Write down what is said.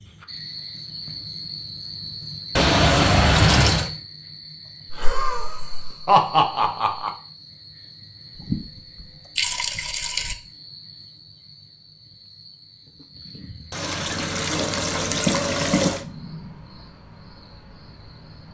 (no speech)